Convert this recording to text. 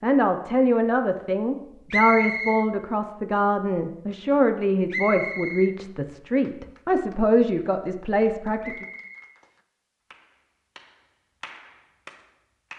And I'll tell you another thing. Darius bawled across the garden. Assuredly his voice would reach the street. I suppose you've got this place practically...